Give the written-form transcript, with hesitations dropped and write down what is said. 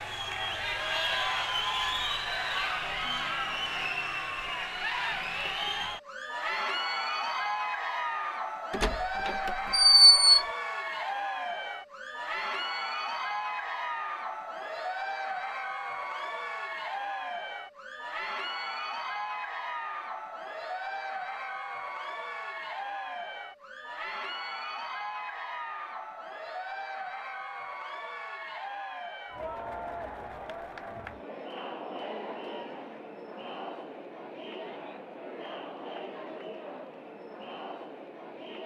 (no speech)